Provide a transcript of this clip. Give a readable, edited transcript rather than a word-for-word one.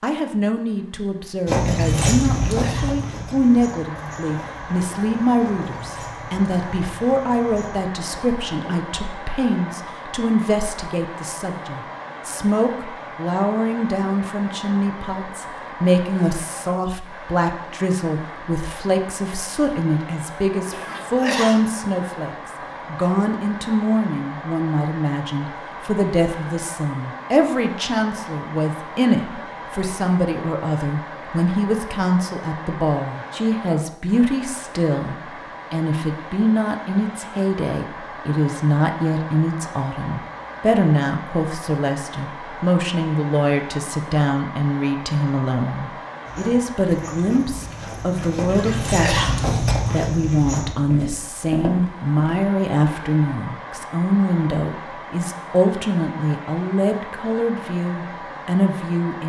I have no need to observe that I do not willfully or negligently mislead my readers, and that before I wrote that description I took pains to investigate the subject. Smoke lowering down from chimney pots, making a soft black drizzle with flakes of soot in it as big as full-grown snowflakes, gone into mourning, one might imagine, for the death of the sun. Every chancellor was in it for somebody or other when he was counsel at the ball. She has beauty still, and if it be not in its heyday, it is not yet in its autumn. Better now, quoth Sir Leicester, motioning the lawyer to sit down and read to him alone. It is but a glimpse of the world of fashion that we want on this same miry afternoon. Its own window is alternately a lead-colored view and a view in